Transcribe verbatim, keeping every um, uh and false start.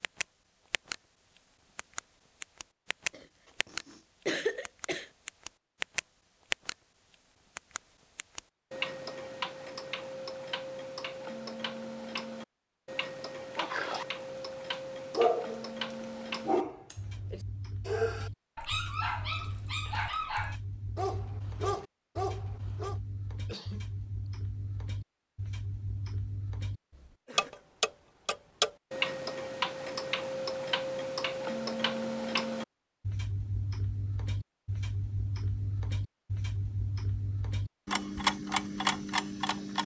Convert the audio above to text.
(no speech)